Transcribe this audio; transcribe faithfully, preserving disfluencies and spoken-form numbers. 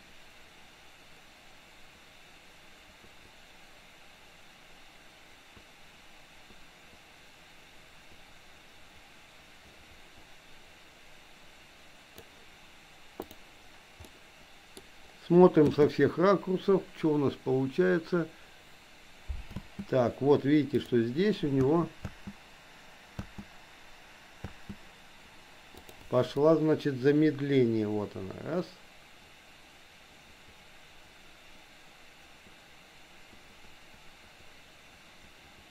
Смотрим со всех ракурсов, что у нас получается. Так, вот видите, что здесь у него пошла, значит, замедление. Вот она, раз.